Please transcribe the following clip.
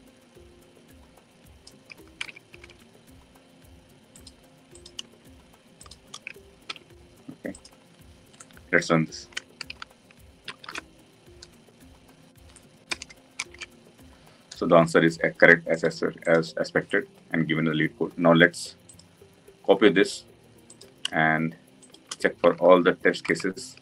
Okay, let's run this. So the answer is correct as expected and given the lead code. Now let's copy this and check for all the test cases